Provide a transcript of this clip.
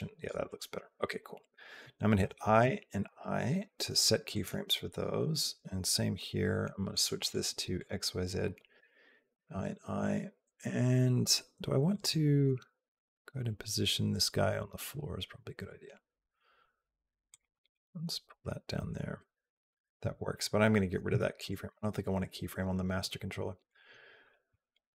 Yeah, that looks better. Okay, cool. Now I'm going to hit I and I to set keyframes for those. And same here. I'm going to switch this to XYZ. I and I. And do I want to go ahead and position this guy on the floor? Is probably a good idea. Let's pull that down there. That works, but I'm going to get rid of that keyframe. I don't think I want a keyframe on the master controller.